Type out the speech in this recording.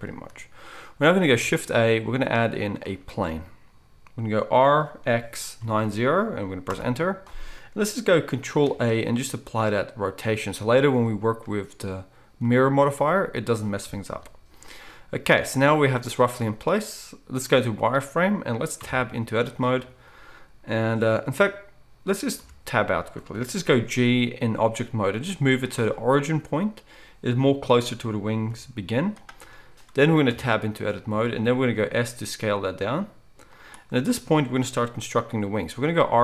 pretty much. We're now going to go Shift A, we're going to add in a plane. We're going to go RX90 and we're going to press enter. Let's just go Control A and just apply that rotation. So later when we work with the mirror modifier, it doesn't mess things up. Okay, so now we have this roughly in place. Let's go to wireframe and let's tab into edit mode. And in fact, let's just tab out quickly. Let's just go G in object mode and just move it so the origin point is more closer to where the wings begin. Then we're going to tab into edit mode and then we're going to go S to scale that down. And at this point, we're going to start constructing the wings. We're going to go